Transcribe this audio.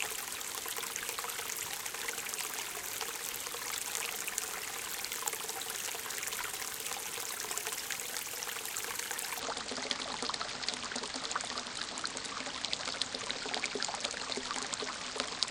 (no speech)